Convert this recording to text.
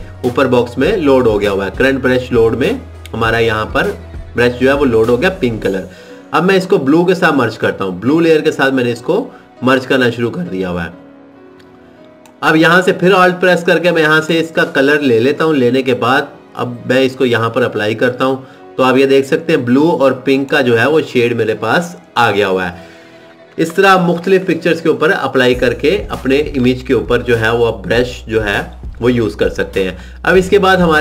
ऊपर बॉक्स में लोड हो गया हुआ है। करंट ब्रश लोड में हमारा यहाँ पर ब्रश जो है वो लोड हो गया पिंक कलर। अब मैं इसको ब्लू के साथ मर्ज करता हूँ। ब्लू लेयर के साथ मैंने इसको मर्ज करना शुरू कर दिया हुआ है। अब यहाँ से फिर ऑल्ट प्रेस करके मैं यहाँ से इसका कलर ले लेता हूँ। लेने के बाद अब मैं इसको यहाँ पर अप्लाई करता हूँ। तो आप ये देख सकते हैं ब्लू और पिंक का जो है वो शेड मेरे पास आ गया हुआ है। इस तरह आप मुख्तलिफ पिक्चर्स के ऊपर अप्लाई करके अपने इमेज के ऊपर जो है वो आप ब्रश जो है वो यूज़ कर सकते हैं। अब इसके बाद हमारे